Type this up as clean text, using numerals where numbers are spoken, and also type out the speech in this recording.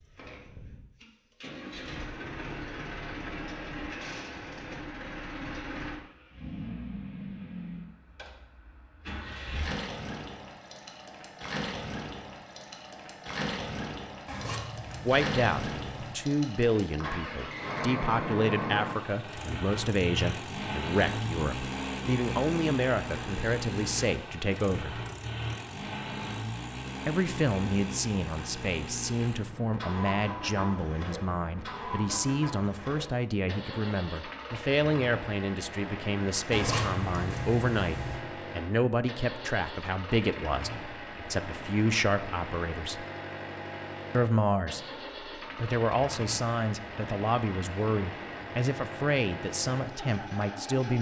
Wiped out 2 billion people, depopulated Africa and most of Asia, and wrecked Europe, leaving only America comparatively safe to take over. Every film he had seen on space seemed to form a mad jumble in his mind, but he seized on the first idea he could remember. The failing airplane industry became the space combine overnight, and nobody kept track of how big it was, except a few sharp operators. Of Mars. But there were also signs that the lobby was worried, as if afraid that some attempt might still be